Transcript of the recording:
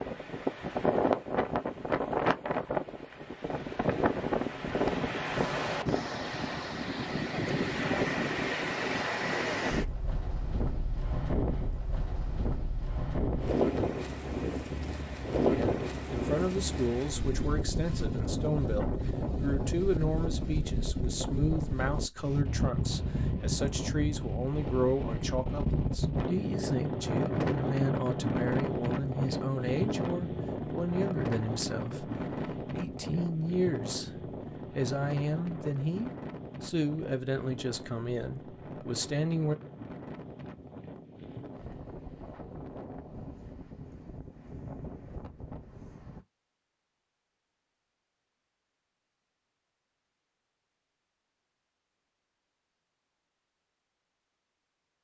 In front of the schools, which were extensive and stone-built, grew 2 enormous beeches with smooth mouse-colored trunks, as such trees will only grow on chalk uplands. Do you think, Jude, that a man ought to marry a woman his own age, or one younger than himself? 18 years as I am than he? Sue, evidently just come in, was standing where